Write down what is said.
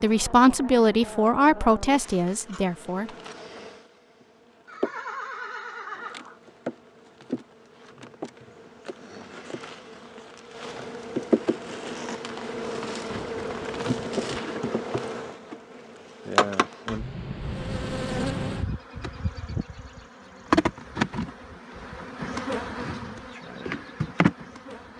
The responsibility for our protest is, therefore,